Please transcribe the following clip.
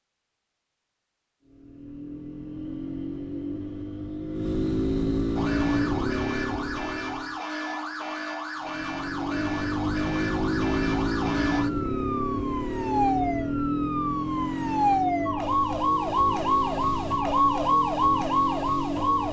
(no speech)